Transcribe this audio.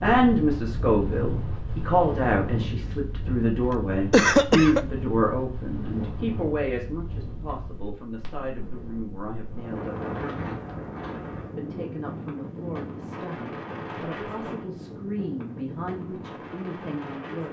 And Mrs. Scoville, he called out as she slipped through the doorway. Leave the door open, and keep away as much as possible from the side of the room where I have nailed up the curtain. Been taken up from the floor of the study, but a possible screen behind which anything might lurk.